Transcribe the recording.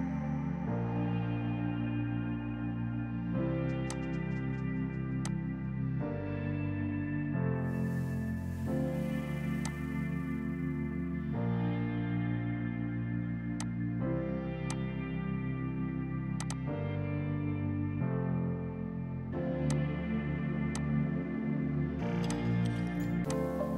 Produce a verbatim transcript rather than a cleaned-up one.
(no speech)